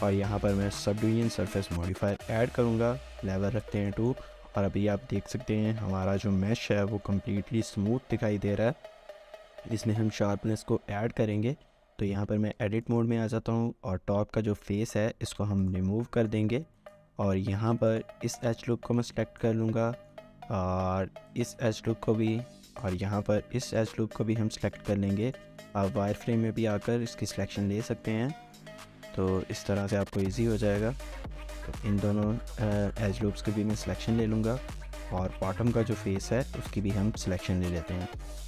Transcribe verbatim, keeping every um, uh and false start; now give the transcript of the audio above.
और यहाँ पर मैं sub division surface modifier add करूँगा, लेवल रखते हैं टू। और अभी आप देख सकते हैं हमारा जो मैश है वो कम्प्लीटली स्मूथ दिखाई दे रहा है। इसमें हम शार्पनेस को ऐड करेंगे, तो यहाँ पर मैं एडिट मोड में आ जाता हूँ और टॉप का जो फेस है इसको हम रिमूव कर देंगे और यहाँ पर इस एज लुक को मैं सेलेक्ट कर लूँगा और इस एज लुक को भी, और यहाँ पर इस एज लुक को भी हम सेलेक्ट कर लेंगे। आप वायर फ्रेम में भी आकर इसकी सिलेक्शन ले सकते हैं, तो इस तरह से आपको इजी हो जाएगा। तो इन दोनों एज लुक्स की भी मैं सिलेक्शन ले लूँगा और बॉटम का जो फेस है उसकी भी हम सिलेक्शन ले लेते हैं।